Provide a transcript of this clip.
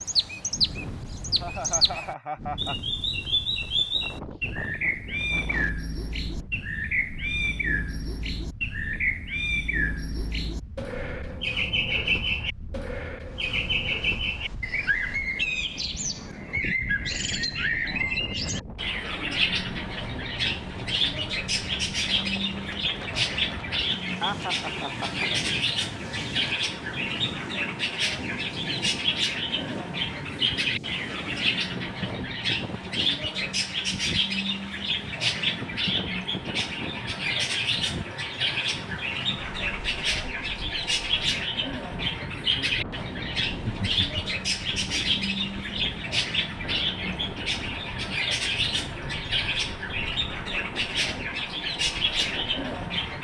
(no speech)